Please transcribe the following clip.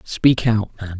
Speak out, man.